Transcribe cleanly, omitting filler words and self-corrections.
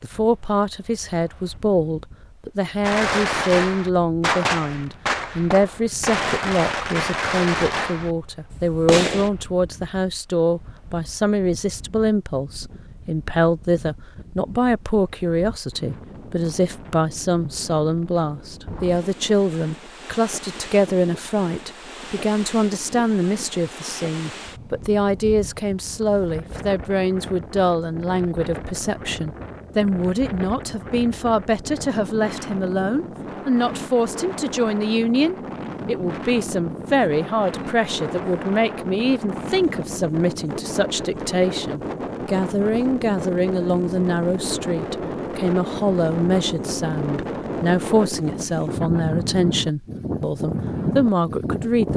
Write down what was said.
The forepart of his head was bald, but the hair grew thin and long behind, and every separate lock was a conduit for water. They were all drawn towards the house door by some irresistible impulse, impelled thither not by a poor curiosity, but as if by some solemn blast. The other children, clustered together in affright, began to understand the mystery of the scene, but the ideas came slowly, for their brains were dull and languid of perception. Then would it not have been far better to have left him alone, and not forced him to join the union? It would be some very hard pressure that would make me even think of submitting to such dictation. Gathering along the narrow street came a hollow, measured sound, now forcing itself on their attention. For them, though Margaret could read